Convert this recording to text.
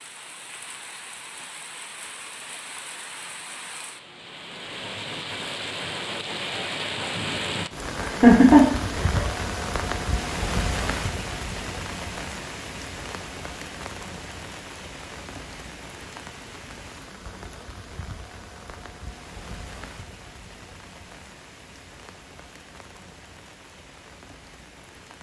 (no speech)